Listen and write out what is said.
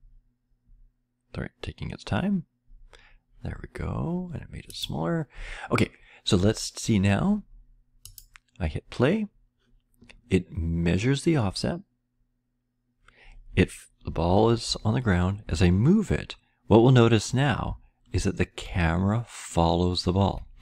All right, taking its time. There we go, and it made it smaller. Okay, so let's see now. I hit play. It measures the offset. The ball is on the ground. As I move it, what we'll notice now is that the camera follows the ball.